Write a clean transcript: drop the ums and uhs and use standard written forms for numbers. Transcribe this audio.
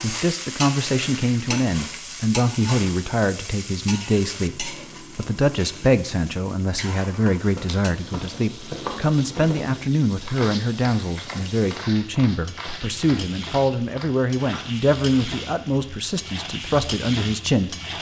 With this, the conversation came to an end, and Don Quixote retired to take his midday sleep. But the Duchess begged Sancho, unless he had a very great desire to go to sleep, to come and spend the afternoon with her and her damsels in a very cool chamber. Pursued him and followed him everywhere he went, endeavouring with the utmost persistence to thrust it under his chin.